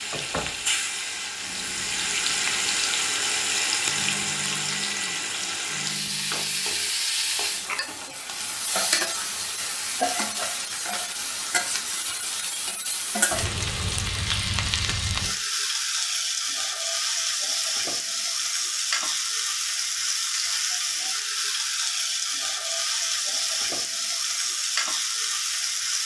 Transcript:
(no speech)